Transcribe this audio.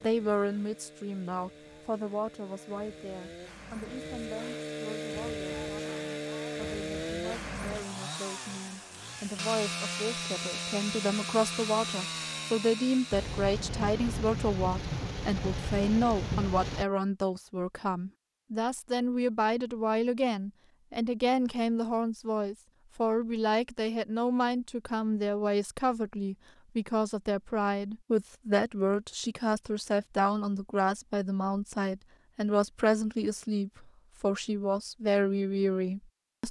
They were in midstream now, for the water was right there. On the eastern banks rose the warriors, for they had beheld the bearing of those men, and the voice of wolf cattle came to them across the water. So they deemed that great tidings were toward, and would fain know on what errand those were come. Thus then we abided a while again, and again came the horn's voice, for belike they had no mind to come their ways covertly, because of their pride. With that word she cast herself down on the grass by the mount side, and was presently asleep, for she was very weary.